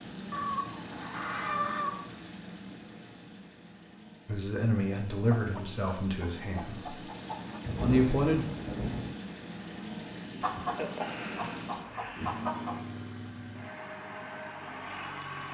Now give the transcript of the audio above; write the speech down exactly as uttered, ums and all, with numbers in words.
His enemy had delivered himself into his hands. On the appointed.